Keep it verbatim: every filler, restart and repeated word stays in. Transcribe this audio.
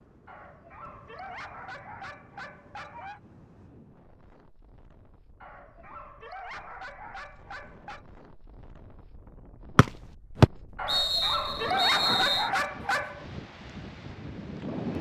(no speech)